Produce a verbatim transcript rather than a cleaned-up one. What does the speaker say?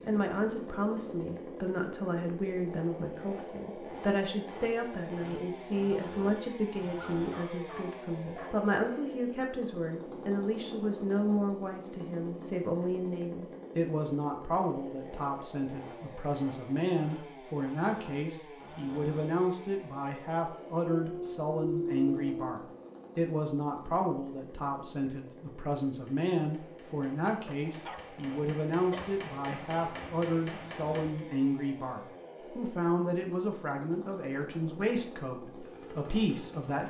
And my aunts had promised me, though not till I had wearied them of my coaxing, that I should stay up that night and see as much of the gaiety as was good for me. But my Uncle Hugh kept his word, and Alicia was no more wife to him, save only in name. It was not probable that Top scented the presence of man, for in that case, he would have announced it by half-uttered, sullen, angry bark. It was not probable that Top scented the presence of man, for in that case, he would have announced it by half-uttered, sullen, angry bark, who found that it was a fragment of Ayrton's waistcoat, a piece of that